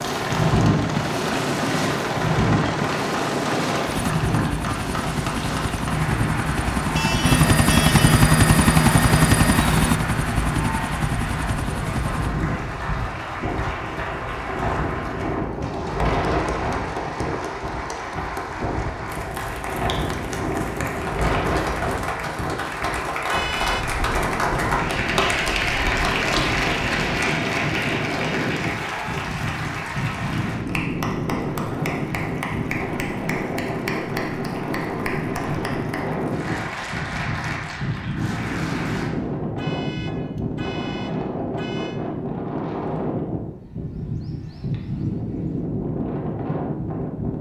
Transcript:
(no speech)